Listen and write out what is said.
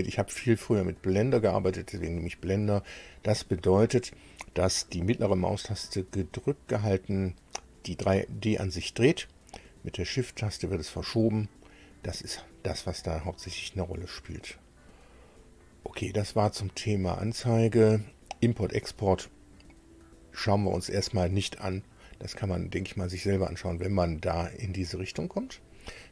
Ich habe viel früher mit Blender gearbeitet, deswegen nehme ich Blender. Das bedeutet, dass die mittlere Maustaste gedrückt gehalten die 3D-Ansicht dreht. Mit der Shift-Taste wird es verschoben. Das ist das, was da hauptsächlich eine Rolle spielt. Okay, das war zum Thema Anzeige. Import, Export schauen wir uns erstmal nicht an. Das kann man, denke ich mal, sich selber anschauen, wenn man da in diese Richtung kommt.